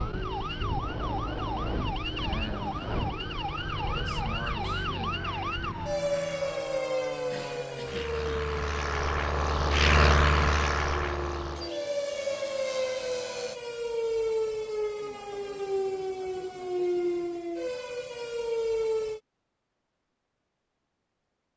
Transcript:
(no speech)